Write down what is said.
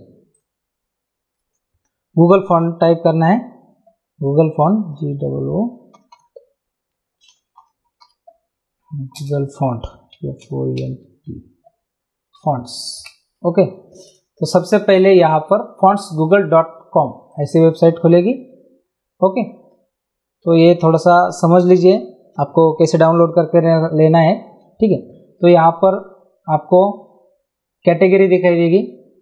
Google font type करना है, Google font GOO Google font FONT fonts. Okay, तो सबसे पहले यहाँ पर fontsgoogle.com ऐसी वेबसाइट खुलेगी। ओके, तो ये थोड़ा सा समझ लीजिए आपको कैसे डाउनलोड करके लेना है। ठीक है, तो यहाँ पर आपको कैटेगरी दिखाई देगी,